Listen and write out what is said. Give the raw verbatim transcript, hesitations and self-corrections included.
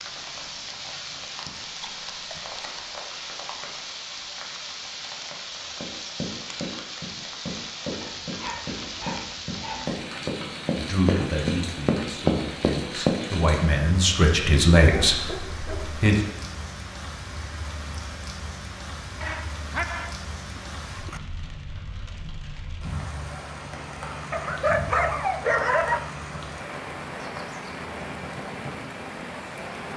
The white man stretched his legs. It